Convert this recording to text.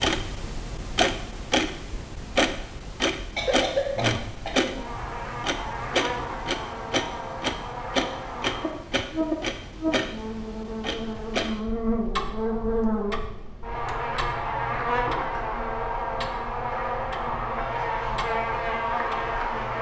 (no speech)